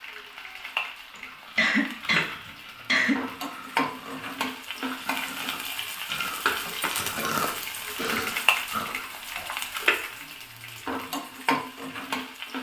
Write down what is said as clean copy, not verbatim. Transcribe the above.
(no speech)